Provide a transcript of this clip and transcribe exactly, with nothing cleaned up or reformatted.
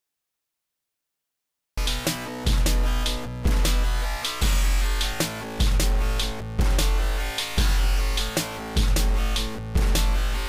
(no speech)